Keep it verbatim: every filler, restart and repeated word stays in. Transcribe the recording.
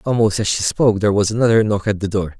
Almost as she spoke, there was another knock at the door.